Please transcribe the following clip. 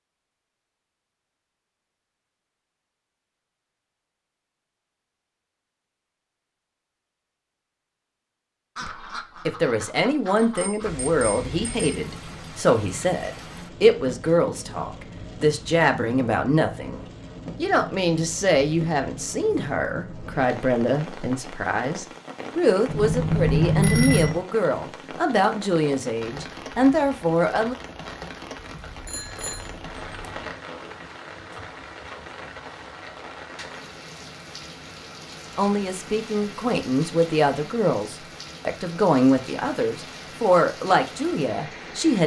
If there was any one thing in the world he hated, so he said, it was girls' talk, this jabbering about nothing. "You don't mean to say you haven't seen her?" cried Brenda in surprise. Ruth was a pretty and amiable girl, about Julia's age, and therefore a... only a speaking acquaintance with the other girls, of going with the others, for, like Julia, she had